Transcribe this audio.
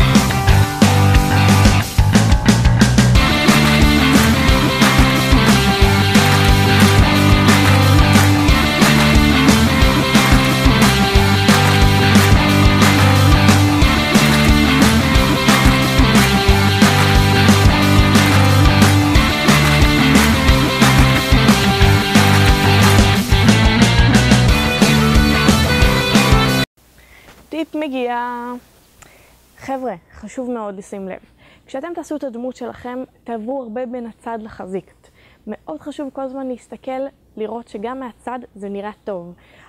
טיפ מגיע. חבר'ה, חשוב מאוד לשים לב. כשאתם תעשו את הדמות שלכם, תעברו הרבה בין הצד לחזית. מאוד חשוב כל הזמן להסתכל, לראות שגם מהצד זה נראה טוב.